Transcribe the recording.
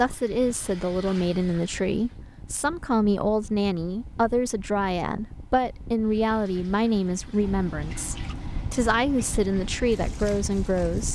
"Thus it is," said the little maiden in the tree. "Some call me Old Nanny, others a Dryad, but in reality my name is Remembrance. 'Tis I who sit in the tree that grows and grows.